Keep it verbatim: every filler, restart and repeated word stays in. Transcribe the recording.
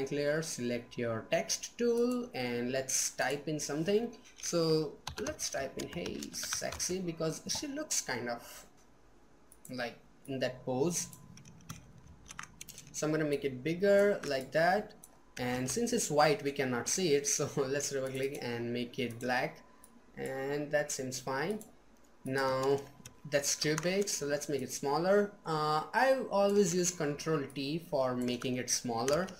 layer, select your text tool, and let's type in something. So let's type in hey sexy, because she looks kind of like in that pose. So I'm gonna make it bigger like that, and since it's white we cannot see it, so let's double click and make it black, and that seems fine. Now that's too big, so let's make it smaller. uh, I always use control T for making it smaller,